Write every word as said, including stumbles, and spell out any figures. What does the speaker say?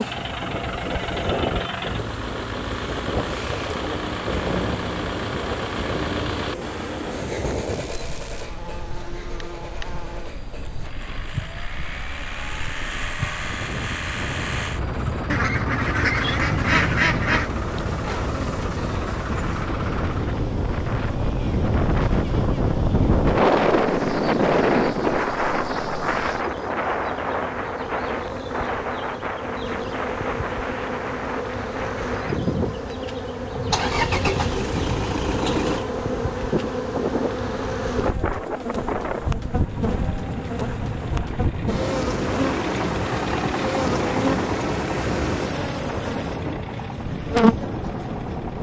(no speech)